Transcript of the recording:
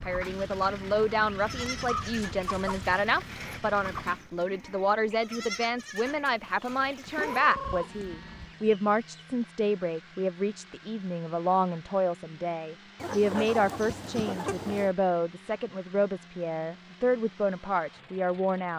Pirating with a lot of low-down ruffians like you, gentlemen, is bad enough. But on a craft loaded to the water's edge with advanced women, I've half a mind to turn back, was he. We have marched since daybreak. We have reached the evening of a long and toilsome day. We have made our first change with Mirabeau, the second with Robespierre, the third with Bonaparte. We are worn out.